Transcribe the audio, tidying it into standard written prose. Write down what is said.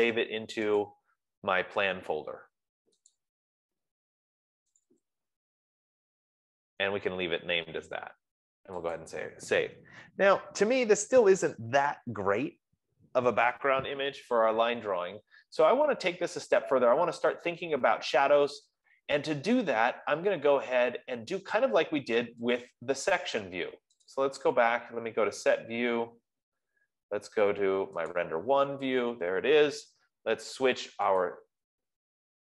save it into my plan folder. And we can leave it named as that. And we'll go ahead and say save. Now, to me, this still isn't that great of a background image for our line drawing. So I want to take this a step further. I want to start thinking about shadows. And to do that, I'm going to go ahead and do kind of like we did with the section view. So let's go back. Let me go to set view. Let's go to my render 1 view. There it is. Let's switch our